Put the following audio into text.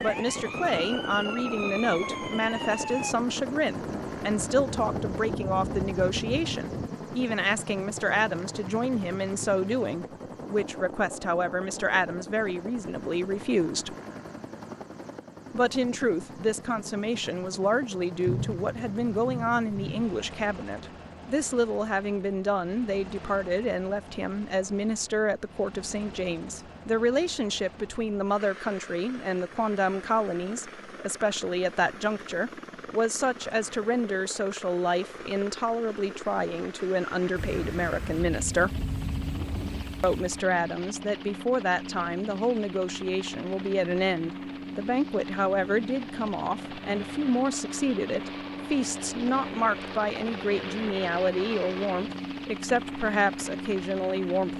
But Mr. Clay, on reading the note, manifested some chagrin, and still talked of breaking off the negotiation, even asking Mr. Adams to join him in so doing, which request, however, Mr. Adams very reasonably refused. But in truth, this consummation was largely due to what had been going on in the English cabinet. This little having been done, they departed and left him as minister at the court of St. James. The relationship between the mother country and the quondam colonies, especially at that juncture, was such as to render social life intolerably trying to an underpaid American minister. Wrote Mr. Adams that before that time the whole negotiation will be at an end. The banquet, however, did come off, and a few more succeeded it. Feasts not marked by any great geniality or warmth, except perhaps occasionally warmth